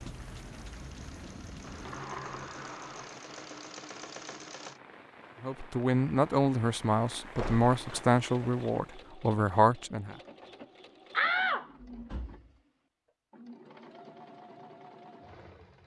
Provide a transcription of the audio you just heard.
I hope to win not only her smiles, but the more substantial reward of her heart and hat.